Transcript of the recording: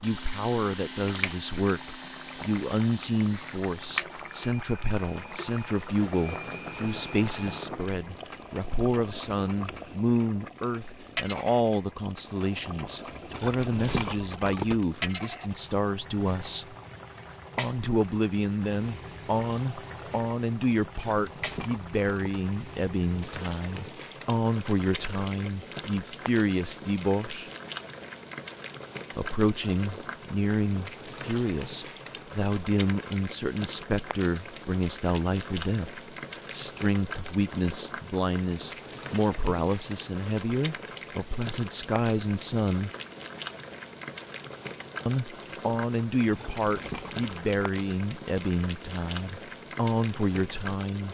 You power that does this work, you unseen force, centripetal, centrifugal, through spaces spread, rapport of sun, moon, earth, and all the constellations. What are the messages by you from distant stars to us? On to oblivion then, on, and do your part, ye burying, ebbing tide. On for your time, ye furious debauch. Approaching, nearing, curious, thou dim, uncertain spectre, bringest thou life or death? Strength, weakness, blindness, more paralysis and heavier, or placid skies and sun? On and do your part, ye burying, ebbing tide. On for your time,